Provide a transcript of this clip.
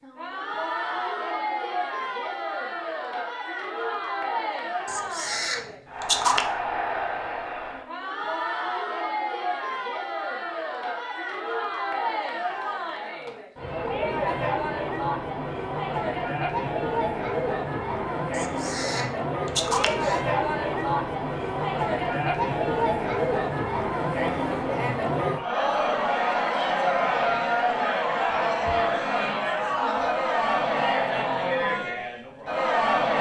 (no speech)